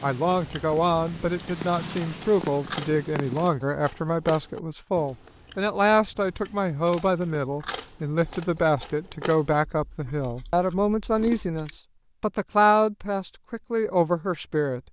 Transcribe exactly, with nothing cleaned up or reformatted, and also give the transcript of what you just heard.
I longed to go on, but it did not seem frugal to dig any longer after my basket was full. And at last I took my hoe by the middle and lifted the basket to go back up the hill. I had a moment's uneasiness, but the cloud passed quickly over her spirit,